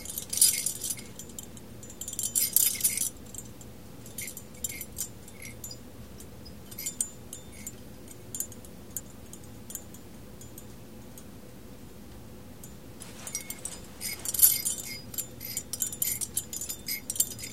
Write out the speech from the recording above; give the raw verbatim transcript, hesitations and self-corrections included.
(no speech)